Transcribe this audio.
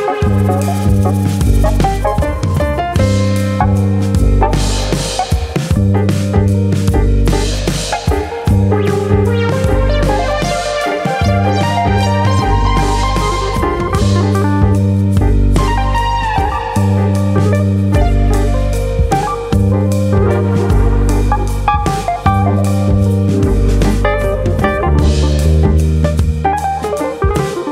(no speech)